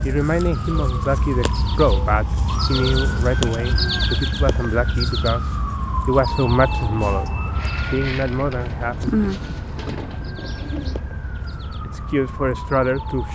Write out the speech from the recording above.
He reminded him of Blackie the Crow, but he knew right away that it wasn't Blackie because he was so much smaller, being not more than half as big. It's cute for Strutter to